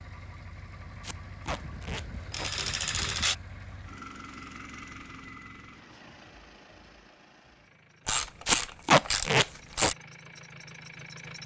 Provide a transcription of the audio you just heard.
(no speech)